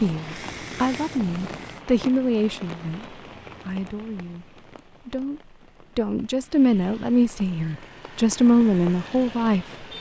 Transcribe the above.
me. I love me. The humiliation of it. I adore you. Don't, just a minute. Let me stay here. Just a moment in the whole life.